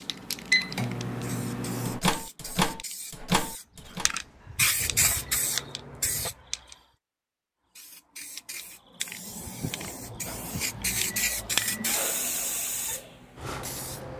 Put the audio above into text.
(no speech)